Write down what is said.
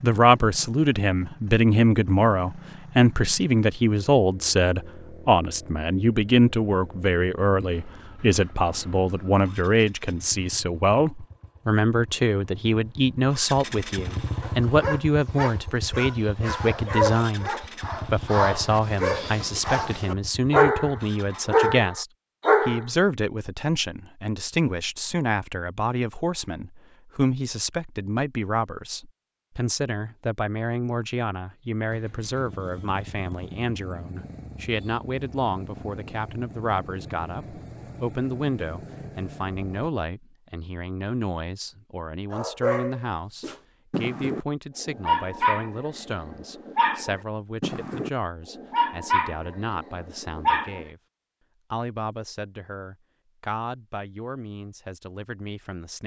The robber saluted him, bidding him good morrow, and perceiving that he was old, said, "Honest man, you begin to work very early. Is it possible that one of your age can see so well? Remember, too, that he would eat no salt with you, and what would you have more to persuade you of his wicked design? Before I saw him, I suspected him as soon as you told me you had such a guest." He observed it with attention, and distinguished soon after a body of horsemen, whom he suspected might be robbers. "Consider that by marrying Morgiana you marry the preserver of my family and your own." She had not waited long before the captain of the robbers got up, opened the window, and finding no light, and hearing no noise, or anyone stirring in the house, gave the appointed signal by throwing little stones, several of which hit the jars, as he doubted not by the sound they gave. Ali Baba said to her, "God by your means has delivered me from the snare